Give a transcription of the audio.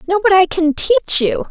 No, but I can teach you.